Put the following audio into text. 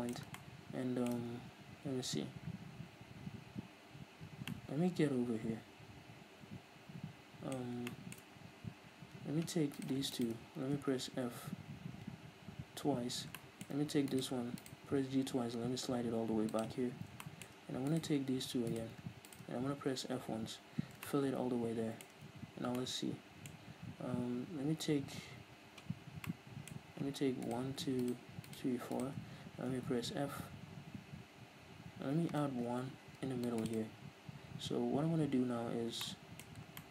and let me see. Let me get over here. Let me take these two. Let me press F twice. Let me take this one, press G twice, and let me slide it all the way back here. And I'm going to take these two again, and I'm going to press F once, fill it all the way there. Now let's see. Let me take 1, 2, 3, 4. Let me press F. Let me add 1 in the middle here. So what I'm going to do now is